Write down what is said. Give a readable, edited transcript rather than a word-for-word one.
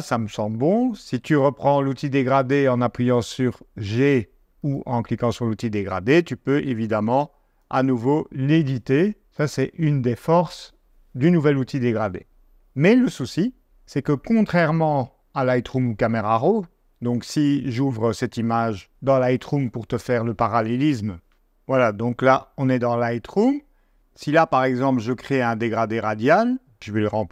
ça me semble bon. Si tu reprends l'outil dégradé en appuyant sur G ou en cliquant sur l'outil dégradé, tu peux évidemment à nouveau l'éditer. Ça, c'est une des forces du nouvel outil dégradé. Mais le souci, c'est que contrairement à Lightroom ou Camera Raw, donc si j'ouvre cette image dans Lightroom pour te faire le parallélisme, voilà, donc là, on est dans Lightroom. Si là, par exemple, je crée un dégradé radial, je vais le remplir.